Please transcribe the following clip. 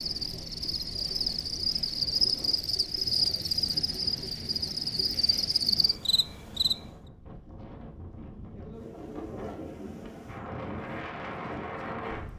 (no speech)